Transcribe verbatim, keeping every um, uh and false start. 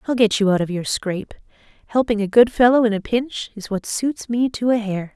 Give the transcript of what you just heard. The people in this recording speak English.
I'll get you out of your scrape. Helping a good fellow in a pinch is what suits me to a hair."